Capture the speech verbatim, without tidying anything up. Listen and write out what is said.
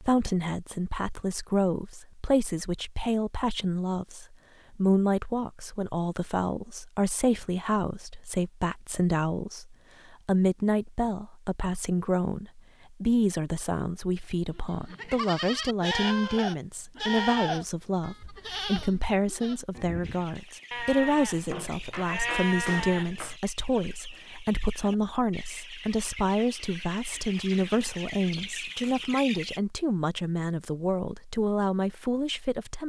fountainheads and pathless groves, places which pale passion loves, moonlight walks when all the fowls are safely housed, save bats and owls, a midnight bell, a passing groan, these are the sounds we feed upon. The lovers delight in endearments, in avowals of love, in comparisons of their regards. It arouses itself at last from these endearments as toys, and puts on the harness, and aspires to vast and universal aims. Enough-minded and too much a man of the world to allow my foolish fit of temper